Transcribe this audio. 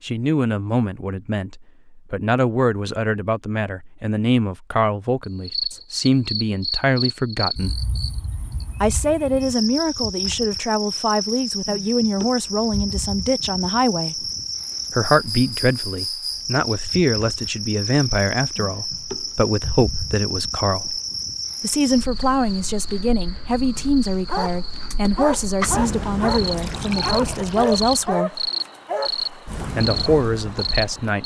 She knew in a moment what it meant, but not a word was uttered about the matter, and the name of Karl Wolkenlicht seemed to be entirely forgotten. I say that it is a miracle that you should have traveled 5 leagues without you and your horse rolling into some ditch on the highway. Her heart beat dreadfully, not with fear lest it should be a vampire after all, but with hope that it was Karl. The season for plowing is just beginning. Heavy teams are required, and horses are seized upon everywhere, from the coast as well as elsewhere. And the horrors of the past night